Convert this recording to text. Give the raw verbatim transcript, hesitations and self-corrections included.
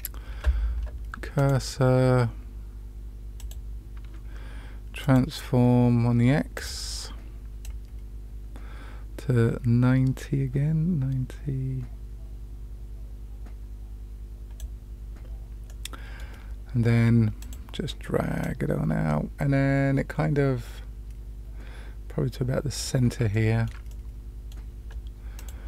cursor, transform on the X to ninety again, ninety, and then just drag it on out, and then it kind of probably to about the center here.